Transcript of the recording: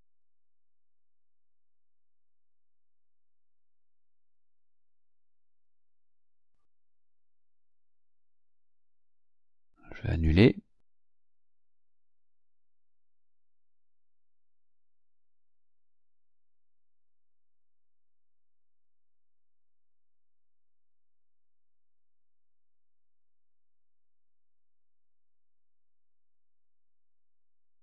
Je vais annuler.